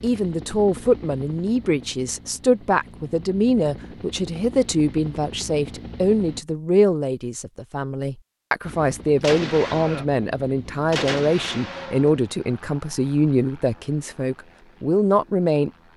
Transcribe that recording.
Even the tall footman in knee breeches stood back with a demeanour which had hitherto been vouchsafed only to the real ladies of the family. Sacrificed the available armed men of an entire generation in order to encompass a union with their kinsfolk will not remain